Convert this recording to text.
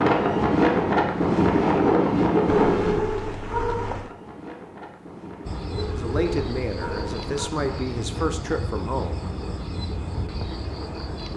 He's elated manner, as if this might be his first trip from home.